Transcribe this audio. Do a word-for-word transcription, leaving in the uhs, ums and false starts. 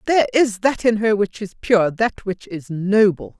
There is that in her which is pure, that which is noble.